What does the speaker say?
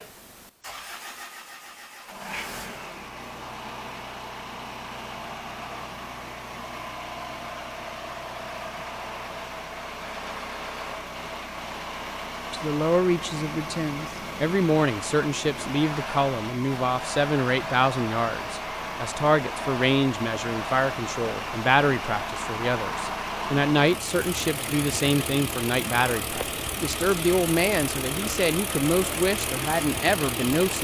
To the lower reaches of the Thames. Every morning, certain ships leave the column and move off 7,000 or 8,000 yards as targets for range measuring, fire control, and battery practice for the others. And at night, certain ships do the same thing for night battery practice. Disturbed the old man so that he said he could most wish there hadn't ever been no